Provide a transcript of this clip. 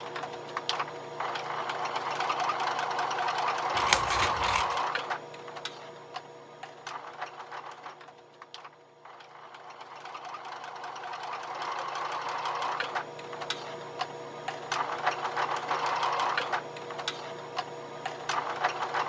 (no speech)